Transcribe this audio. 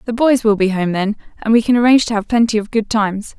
The boys will be home then, and we can arrange to have plenty of good times.